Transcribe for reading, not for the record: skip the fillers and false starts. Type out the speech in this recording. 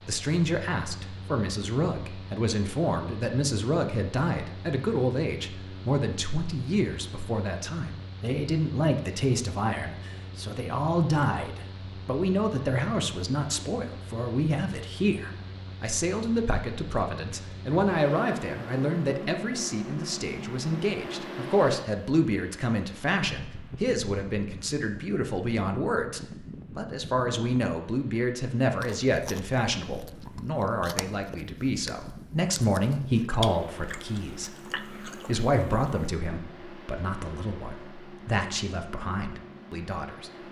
The stranger asked for Mrs. Rugg and was informed that Mrs. Rugg had died at a good old age, more than 20 years before that time. They didn't like the taste of iron, so they all died. But we know that their house was not spoiled, for we have it here. I sailed in the packet to Providence, and when I arrived there, I learned that every seat in the stage was engaged. Of course, had Bluebeard's come into fashion, his would have been considered beautiful beyond words. But as far as we know, Bluebeards have never as yet been fashionable, nor are they likely to be so. Next morning, he called for the keys. His wife brought them to him, but not the little one. That she left behind, daughters.